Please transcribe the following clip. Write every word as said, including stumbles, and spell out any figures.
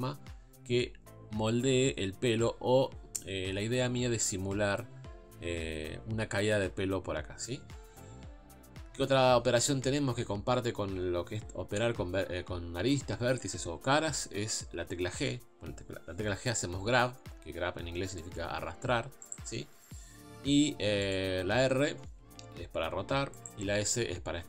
que moldee el pelo o eh, la idea mía de simular eh, una caída de pelo por acá, ¿sí? ¿Qué otra operación tenemos que comparte con lo que es operar con, eh, con aristas, vértices o caras? Es la tecla G. Con la tecla, la tecla G hacemos grab, que grab en inglés significa arrastrar, ¿sí? Y eh, la R es para rotar y la S es para